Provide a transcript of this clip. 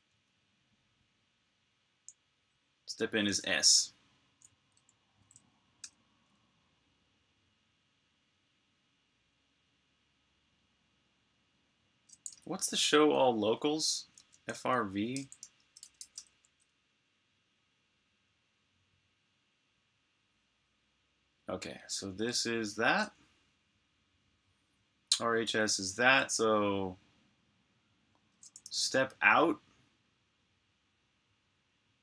Step in is S. What's the show all locals? FRV? Okay, so this is that. RHS is that, so step out.